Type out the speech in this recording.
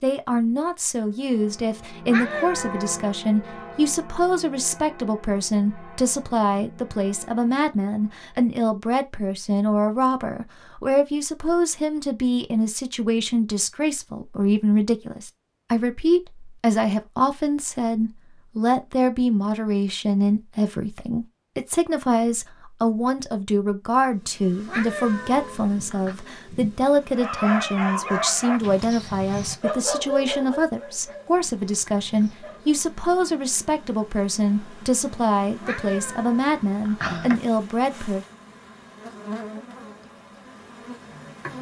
They are not so used if, in the course of a discussion, you suppose a respectable person to supply the place of a madman, an ill-bred person, or a robber, or if you suppose him to be in a situation disgraceful or even ridiculous. I repeat, as I have often said, let there be moderation in everything. It signifies a want of due regard to, and a forgetfulness of, the delicate attentions which seem to identify us with the situation of others. In the course of a discussion, you suppose a respectable person to supply the place of a madman, an ill-bred person.